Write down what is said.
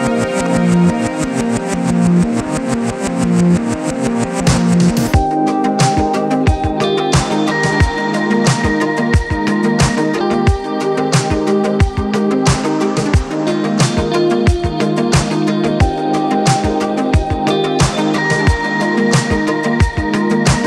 (no speech)